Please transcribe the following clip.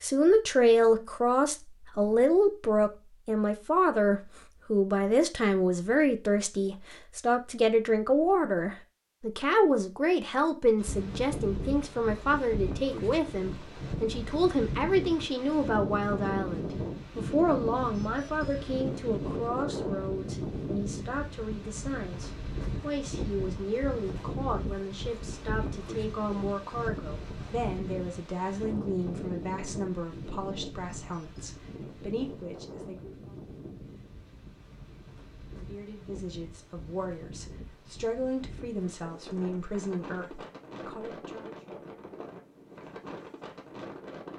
Soon the trail crossed a little brook, and my father, who by this time was very thirsty, stopped to get a drink of water. The cat was a great help in suggesting things for my father to take with him, and she told him everything she knew about Wild Island. Before long, my father came to a crossroads, and he stopped to read the signs. Twice he was nearly caught when the ship stopped to take on more cargo. Then there was a dazzling gleam from a vast number of polished brass helmets, beneath which, as they grew the bearded visages of warriors, struggling to free themselves from the imprisoning earth.